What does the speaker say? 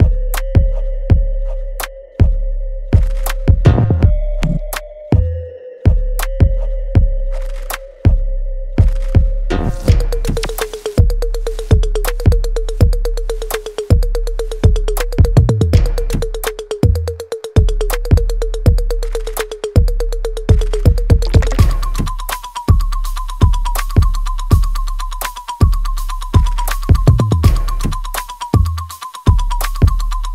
(no speech)